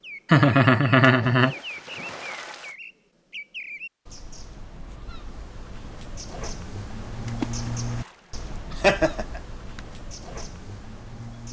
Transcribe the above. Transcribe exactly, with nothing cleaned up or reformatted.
(no speech)